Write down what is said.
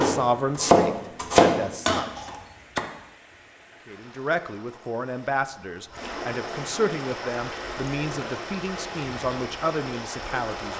sovereign state, and as such, communicating directly with foreign ambassadors and of concerting with them the means of defeating schemes on which other municipalities